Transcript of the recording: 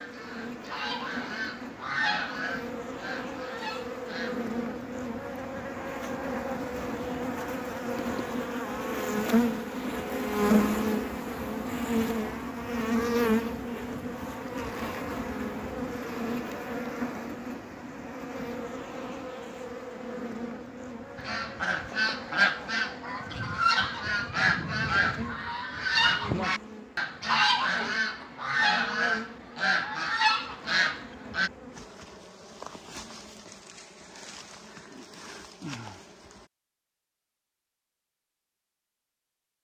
(no speech)